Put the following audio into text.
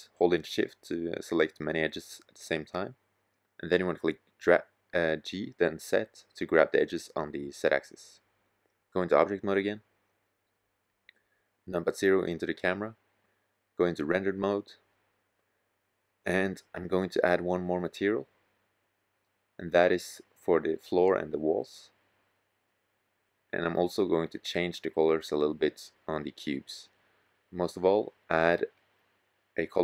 holding shift to select many edges at the same time. And then you want to click G, then Z to grab the edges on the Z axis. Go into object mode again. Numpad 0 into the camera. Go into rendered mode. And I'm going to add one more material. And that is for the floor and the walls. And I'm also going to change the colors a little bit on the cubes. Most of all, add a color